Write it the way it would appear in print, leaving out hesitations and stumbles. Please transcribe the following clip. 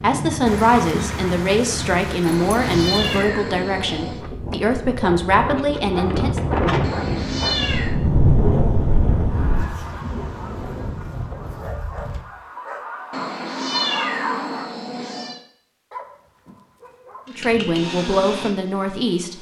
As the sun rises and the rays strike in a more and more vertical direction, the Earth becomes rapidly and intensely. Trade wind will blow from the northeast